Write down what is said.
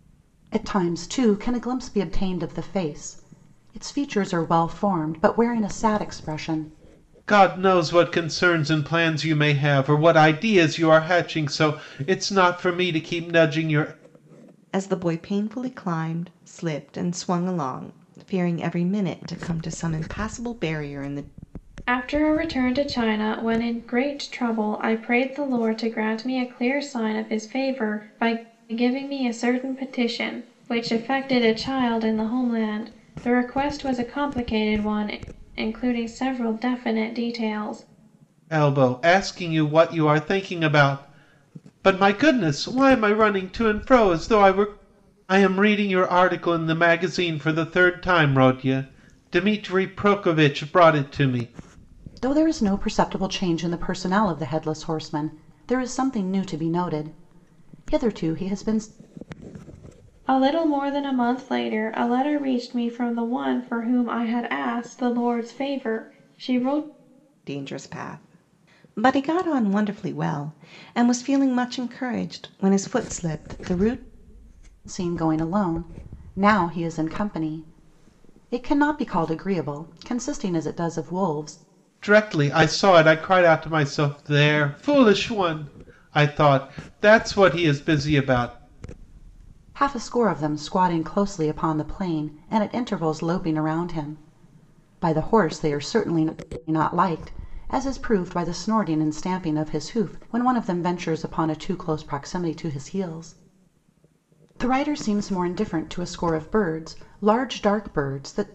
At times, too, can a glimpse be obtained of the face. Its features are well formed, but wearing a sad expression. God knows what concerns and plans you may have, or what ideas you are hatching, so it's not for me to keep nudging your... As the boy painfully climbed, slipped, and swung along, fearing every minute to come to some impassable barrier in the... After our return to China, when in great trouble, I prayed the Lord to grant me a clear sign of his favor by giving me a certain petition, which affected a child in the homeland. The request was a complicated one, including several definite details. Albo, asking you what you are thinking about. But my goodness, why am I running to and fro as though I were... I am reading your article in the magazine for the 3rd time, Rodya. Dmitri Prokofitch brought it to me. Though there is no perceptible change in the personnel of the Headless Horseman, there is something new to be noted. Hitherto he has been... A little more than a month later, a letter reached me from the one for whom I had asked the Lord's favor. She wrote... Dangerous path. But he got on wonderfully well, and was feeling much encouraged when his foot slipped. The route seemed going alone. Now he is in company. It cannot be called agreeable, consisting as it does of wolves. Directly I saw it, I cried out to myself, "There, foolish one!" I thought, "That's what he is busy about." 60 of them squatting closely upon the plain, and at intervals loping around him. By the horse they are certainly not liked, as is proved by the snorting and stamping of his hoof when one of them ventures upon a too close proximity to his heels. The rider seems more indifferent to a score of birds, large dark birds that